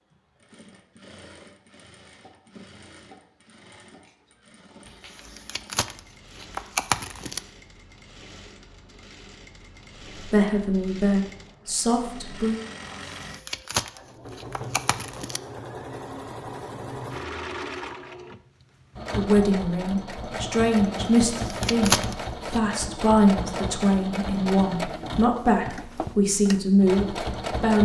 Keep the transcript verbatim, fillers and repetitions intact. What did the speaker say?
The heavenly bed, soft book. The wedding ring, strange, mystic thing, fast binds the twain in one. Not back, we seem to move, bound